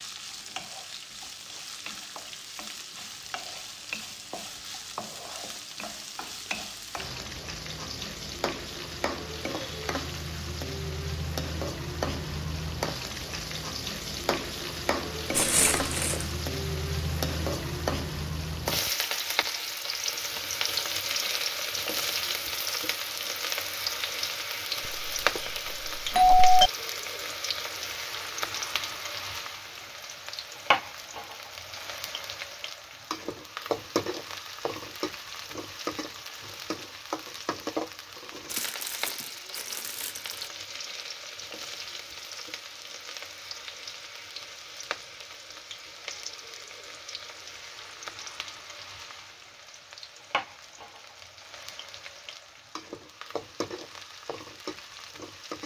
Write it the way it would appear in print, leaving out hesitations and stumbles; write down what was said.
(no speech)